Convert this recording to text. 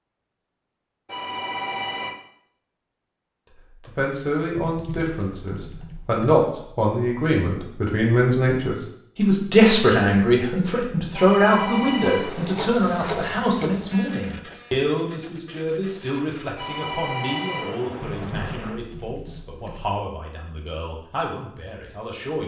depends solely on differences, and not on the agreement between men's natures. He was desperate angry and threatened to throw her out of the window and to turn her out of the house the next morning. Still, Mrs. Jervis, still reflecting upon me, and all for imaginary faults. But what harm have I done the girl? I won't bear it, I'll assure you.